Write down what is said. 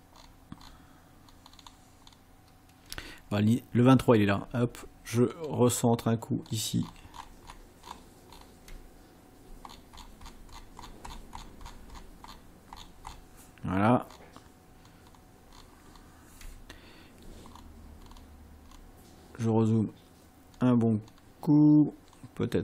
Voilà, le 23 il est là. Hop, je recentre un coup ici. Voilà. Je rezoome un bon coup. Peut-être